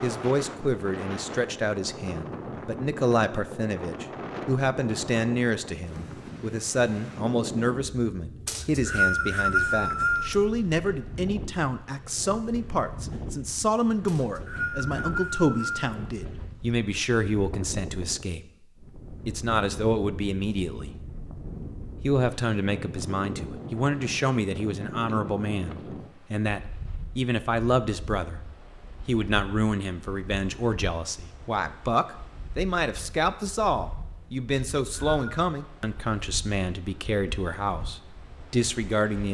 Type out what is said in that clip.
His voice quivered and he stretched out his hand, but Nikolai Parfenovich, who happened to stand nearest to him, with a sudden, almost nervous movement, hid his hands behind his back. Surely never did any town act so many parts since Sodom and Gomorrah as my Uncle Toby's town did. You may be sure he will consent to escape. It's not as though it would be immediately. He will have time to make up his mind to it. He wanted to show me that he was an honorable man, and that, even if I loved his brother, he would not ruin him for revenge or jealousy. Why, Buck, they might have scalped us all. You've been so slow in coming. Unconscious man to be carried to her house, disregarding the